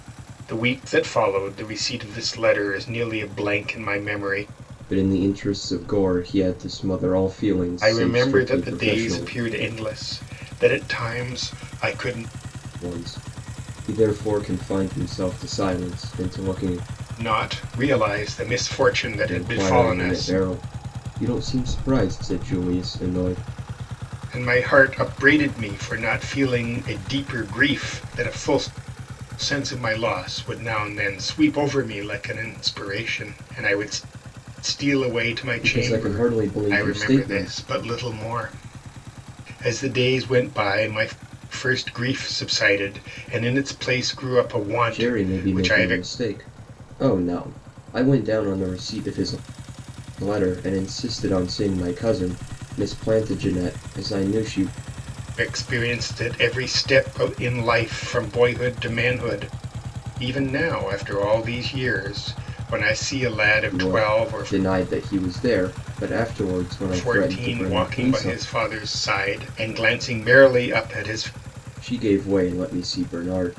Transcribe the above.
The week that followed the receipt of this letter is nearly a blank in my memory. But in the interests of Gore, he had to smother all feelings. I remember that the days appeared endless, that at times I couldn't... He therefore confined himself to silence and to looking... Not realize the misfortune that had befallen us. You don't seem surprised, said Julius, annoyed. And my heart upbraided me for not feeling a deeper grief, that a full sense of my loss would now and then sweep over me like an inspiration, and I would steal away to my chamber. I can hardly believe your statement. I remember this, but little more. As the days went by, my first grief subsided, and in its place grew up a want, Jerry may be making a mistake. Oh no. I went down on the receipt of his letter and insisted on seeing my cousin, Miss Plantagenet, as I knew she experienced at every step in life from boyhood to manhood. Even now, after all these years, when I see a lad of 12 or denied that he was there, but afterwards when I 14 walking by his father's side and glancing merrily up at his... She gave way and let me see Bernard.